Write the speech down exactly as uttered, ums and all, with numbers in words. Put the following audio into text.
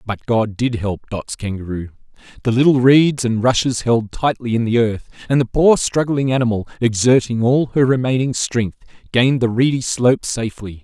But God did help Dot's kangaroo. The little reeds and rushes held tightly in the earth, and the poor struggling animal, exerting all her remaining strength, gained the reedy slope safely.